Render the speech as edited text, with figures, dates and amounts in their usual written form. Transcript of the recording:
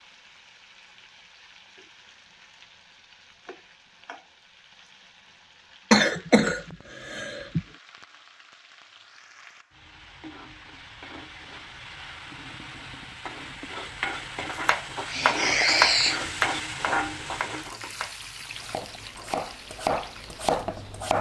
(no speech)